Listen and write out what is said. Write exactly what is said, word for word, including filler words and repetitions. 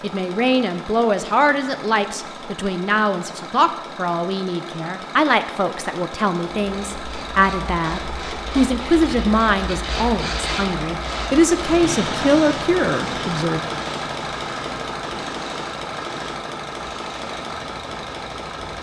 It may rain and blow as hard as it likes between now and six o'clock for all we need care." "I like folks that will tell me things," added Bab, whose inquisitive mind was always hungry. "It is a case of kill or cure," observed